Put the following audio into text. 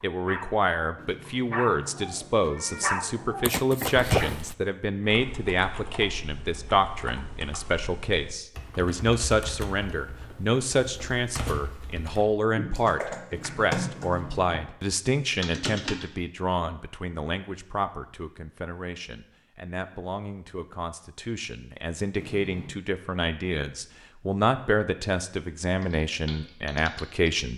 It will require but few words to dispose of some superficial objections that have been made to the application of this doctrine in a special case. There is no such surrender, no such transfer, in whole or in part, expressed or implied. The distinction attempted to be drawn between the language proper to a confederation and that belonging to a constitution, as indicating two different ideas, will not bear the test of examination and application.